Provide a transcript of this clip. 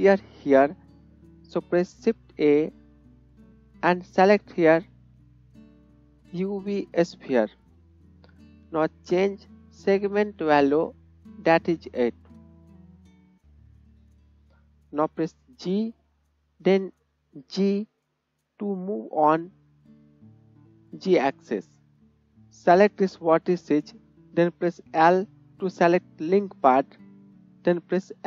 here. So press Shift A and select here UV sphere. Now change segment value, that is 8. Now press G, then G to move on G axis. Select this vertex, then press L to select link path, then press